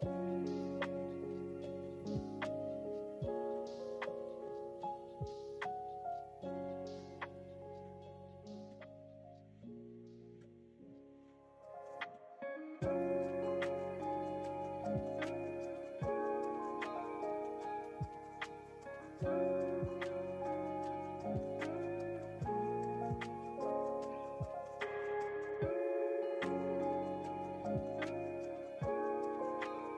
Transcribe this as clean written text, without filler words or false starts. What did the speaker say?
(no speech)